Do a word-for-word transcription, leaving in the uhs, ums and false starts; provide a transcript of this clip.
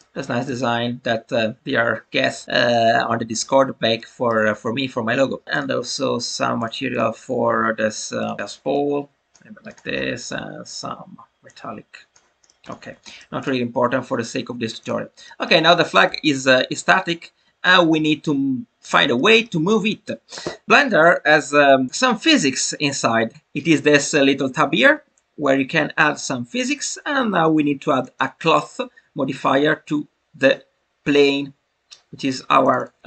That's nice design that uh, they are guests uh, on the Discord back for uh, for me for my logo, and also some material for this uh, this bowl, maybe like this, and some metallic. Okay, not really important for the sake of this tutorial. Okay, now the flag is uh, is static, and we need to find a way to move it. Blender has um, some physics inside. It is this uh, little tab here where you can add some physics, and now we need to add a cloth modifier to the plane, which is our